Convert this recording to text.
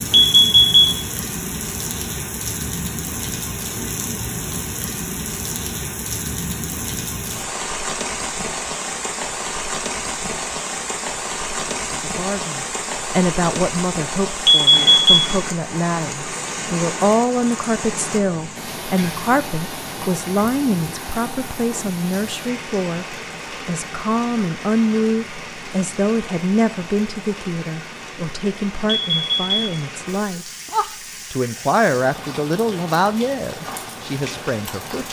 And about what Mother hoped for from Coconut Matter. We were all on the carpet still, and the carpet was lying in its proper place on the nursery floor, as calm and unmoved as though it had never been to the theater or taken part in a fire in its life. To inquire after the little Lavaliere. She has sprained her foot,